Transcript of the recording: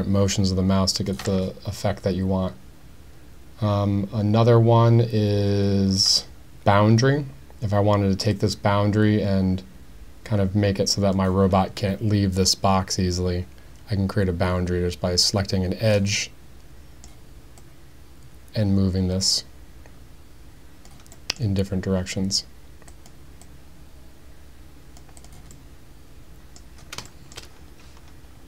motions of the mouse to get the effect that you want. Another one is boundary. If I wanted to take this boundary and kind of make it so that my robot can't leave this box easily, I can create a boundary just by selecting an edge and moving this in different directions.